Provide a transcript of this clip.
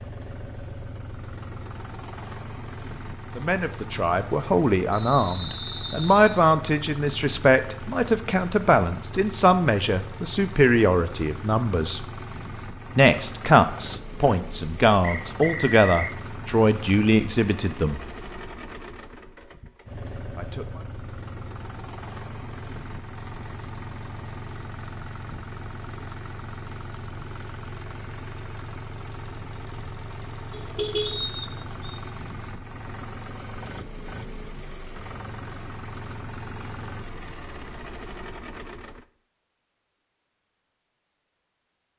The men of the tribe were wholly unarmed, and my advantage in this respect might have counterbalanced in some measure the superiority of numbers. Next, cuts, points and guards all together. Troy duly exhibited them. I took